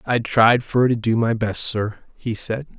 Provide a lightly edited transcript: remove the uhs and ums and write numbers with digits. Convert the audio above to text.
I tried for to do my best, sir, he said.